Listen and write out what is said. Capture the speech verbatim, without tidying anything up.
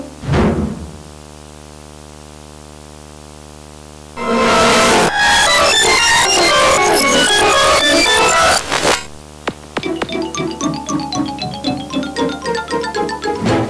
(no speech)